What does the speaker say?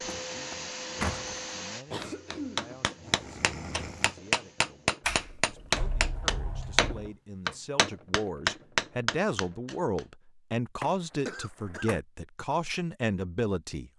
displayed in the Seljuk Wars had dazzled the world and caused it to forget that caution and ability